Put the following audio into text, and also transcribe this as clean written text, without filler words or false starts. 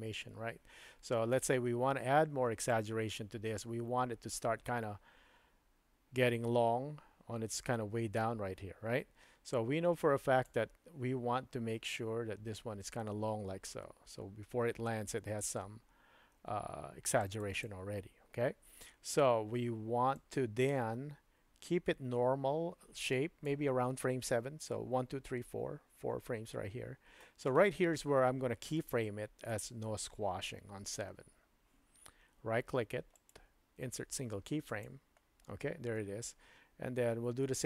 animation, right? So let's say we want to add more exaggeration to this. We want it to start kind of getting long on its kind of way down right here, right? So we know for a fact that we want to make sure that this one is kind of long like so. So before it lands, it has some exaggeration already, okay? So we want to then keep it normal shape, maybe around frame 7. So 1, 2, 3, 4 frames right here. So right here is where I'm going to keyframe it as no squashing on 7. Right click it, insert single keyframe. Okay, there it is. And then we'll do the same